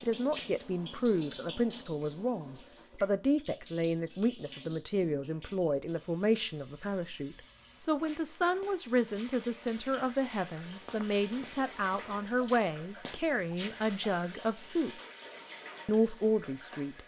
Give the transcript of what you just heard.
It has not yet been proved that the principle was wrong, but the defect lay in the weakness of the materials employed in the formation of the parachute. So when the sun was risen to the center of the heavens, the maiden set out on her way, carrying a jug of soup. North Audley Street.